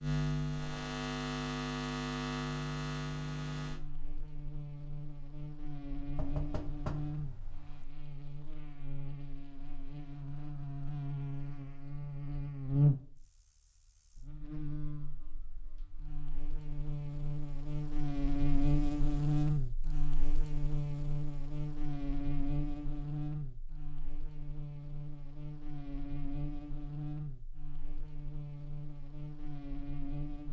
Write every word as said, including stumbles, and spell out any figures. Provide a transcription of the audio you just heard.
(no speech)